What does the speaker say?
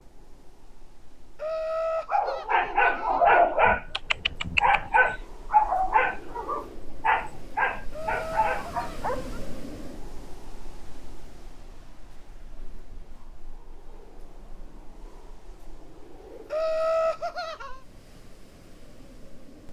(no speech)